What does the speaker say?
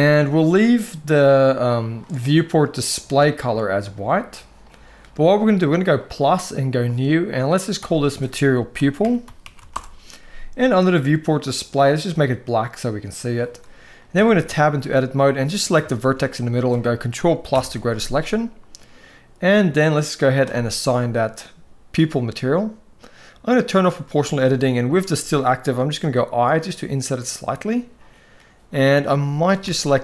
And we'll leave the viewport display color as white. But what we're going to do, we're going to go plus and go new, and let's just call this material pupil. And under the viewport display, let's just make it black so we can see it. And then we're going to tab into edit mode and just select the vertex in the middle and go Control plus to grow the selection. And then let's go ahead and assign that pupil material. I'm going to turn off proportional editing, and with this still active, I'm just going to go I just to insert it slightly. And I might just select